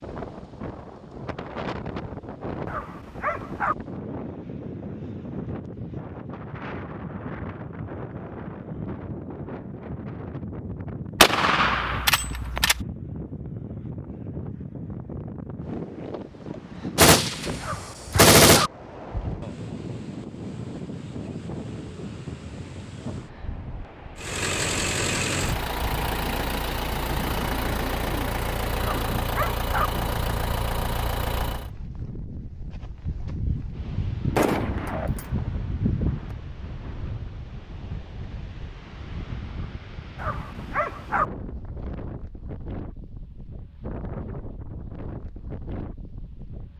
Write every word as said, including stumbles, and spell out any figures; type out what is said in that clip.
(no speech)